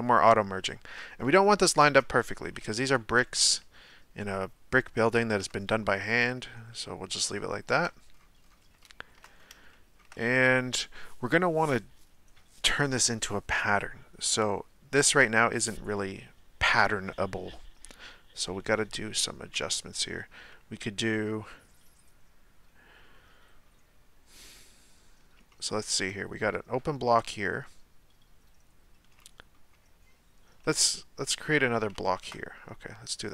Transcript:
more auto merging. And we don't want this lined up perfectly because these are bricks in a brick building that has been done by hand. So we'll just leave it like that. And we're going to want to turn this into a pattern. So this right now isn't really patternable. So we got to do some adjustments here. We could do, so let's see here. We got an open block here. Let's create another block here. Okay, let's do that.